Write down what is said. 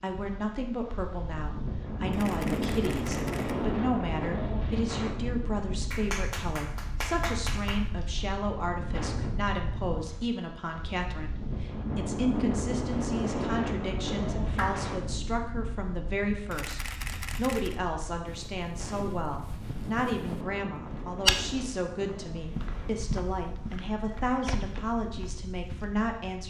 I wear nothing but purple now. I know I look hideous, but no matter. It is your dear brother's favorite color. Such a strain of shallow artifice could not impose even upon Catherine. Its inconsistencies, contradictions, and falsehoods struck her from the very first. Nobody else understands so well, not even Grandma, although she's so good to me. It's delight, and have 1,000 apologies to make for not answering